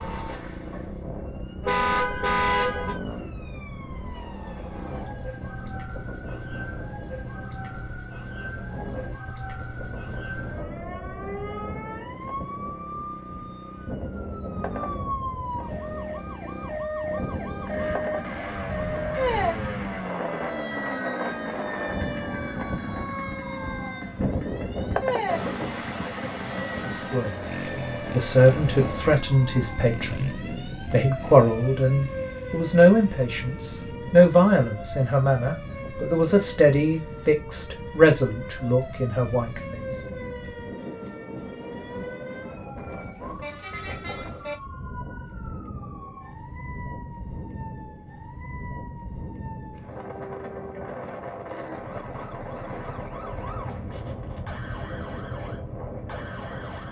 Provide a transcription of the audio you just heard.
The servant had threatened his patron. They had quarrelled, and there was no impatience, no violence in her manner, but there was a steady, fixed, resolute look in her white face.